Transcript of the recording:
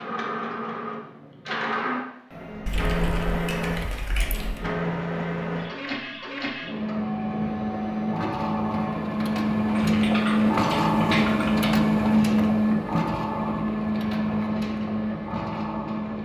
(no speech)